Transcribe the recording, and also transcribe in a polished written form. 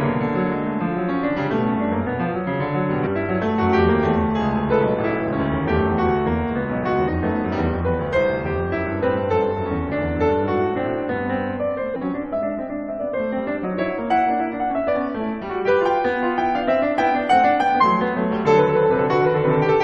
(no speech)